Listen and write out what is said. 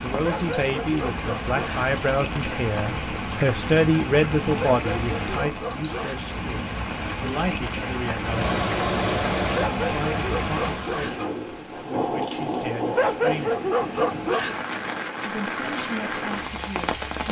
Rosy baby with her black eyebrows and hair, her sturdy red little body with tight deep red skin, delight Victoria Alexander, outside of the cottage bedroom with which she stared at the stranger. "I've been foolish enough to ask you here,